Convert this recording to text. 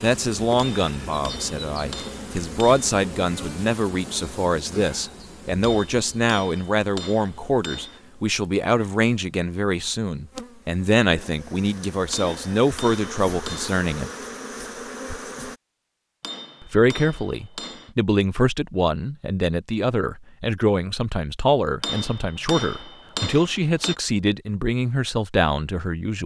"That's his long gun, Bob," said I. "His broadside guns would never reach so far as this, and though we're just now in rather warm quarters, we shall be out of range again very soon. And then, I think, we need give ourselves no further trouble concerning it." Very carefully, nibbling first at one and then at the other, and growing sometimes taller and sometimes shorter, until she had succeeded in bringing herself down to her usual